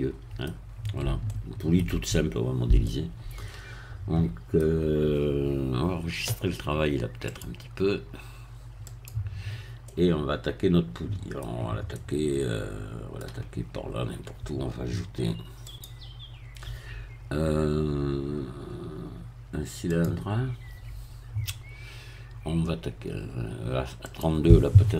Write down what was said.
Hein, voilà, pour lui toute simple, on va modéliser. Donc on va enregistrer le travail là peut-être un petit peu. Et on va attaquer notre poulie. Alors on va l'attaquer par là, n'importe où. On va ajouter un cylindre. On va attaquer à 32 là peut-être.